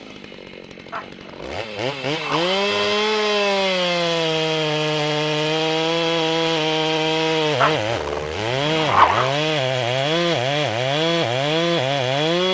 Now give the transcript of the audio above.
(no speech)